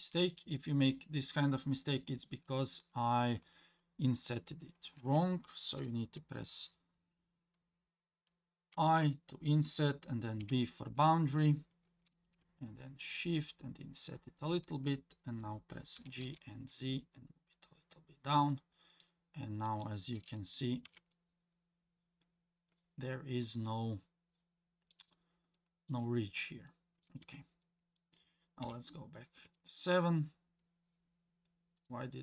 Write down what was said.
mistake. If you make this kind of mistake, it's because I inserted it wrong. So you need to press I to insert and then B for boundary, and then shift and insert it a little bit, and now press G and Z and move it a little bit down. And now, as you can see, there is no ridge here. Okay, now let's go back to 7. Why did